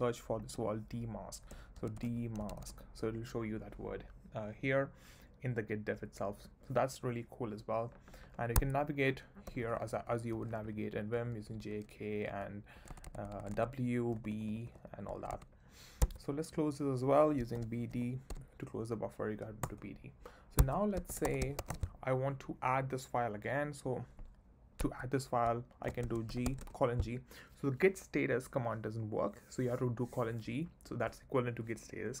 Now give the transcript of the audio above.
search for this word dmask. So dmask, so it'll show you that word here in the git dev itself. So that's really cool as well. And you can navigate here as you would navigate in Vim using JK and W, B, and all that. So let's close this as well using BD. To close the buffer, you got to go to BD. So now let's say I want to add this file again. So to add this file, I can do G:G. So the git status command doesn't work, so you have to do :G. So that's equivalent to git status.